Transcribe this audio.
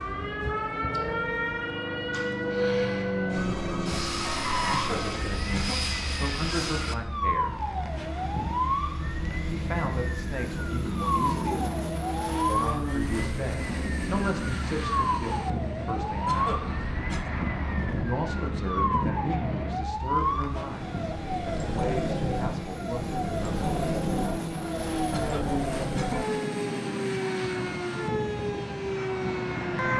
Hundreds of black hair. He found that the snakes were eaten more easily than on the previous day. No less than 6 were killed the first thing out. You also observed that meat was disturbed in their minds as the waves of the asphalt flooded their